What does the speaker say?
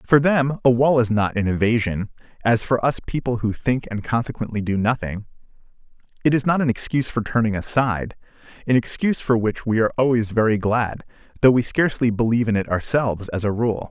For them, a wall is not an invasion, as for us people who think and consequently do nothing. It is not an excuse for turning aside, an excuse for which we are always very glad, though we scarcely believe in it ourselves as a rule.